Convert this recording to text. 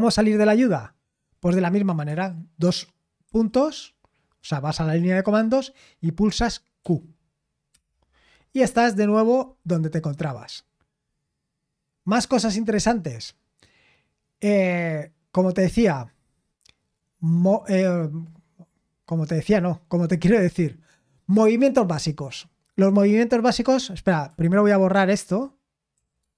¿Cómo salir de la ayuda? Pues de la misma manera, 2 puntos, o sea, vas a la línea de comandos y pulsas Q. Y estás de nuevo donde te encontrabas. Más cosas interesantes. Como te quiero decir, movimientos básicos. Los movimientos básicos, espera, primero voy a borrar esto.